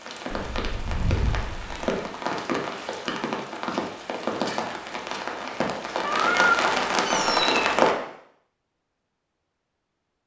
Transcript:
(no speech)